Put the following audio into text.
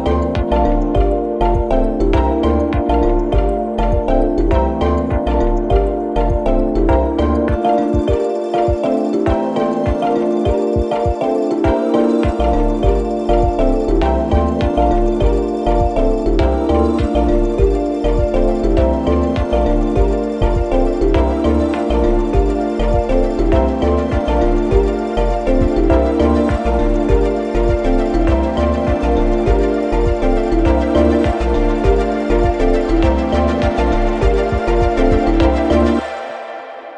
(no speech)